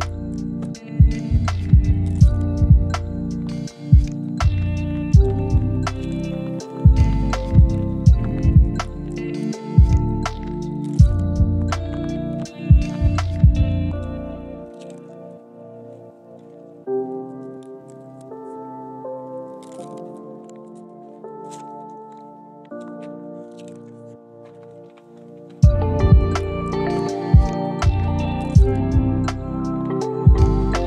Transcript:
(no speech)